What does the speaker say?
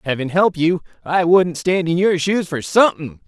Heaven help you, I wouldn't stand in your shoes for something.